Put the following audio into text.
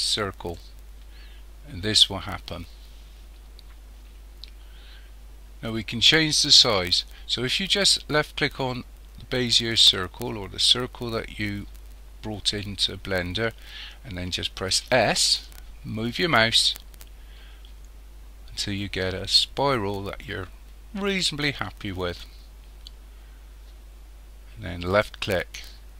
circle, and this will happen. Now we can change the size. So if you just left click on the Bezier circle, or the circle that you brought into Blender, and then just press S, move your mouse until you get a spiral that you're reasonably happy with, and then left click